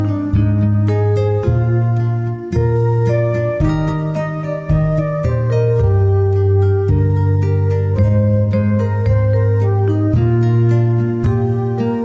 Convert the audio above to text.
(no speech)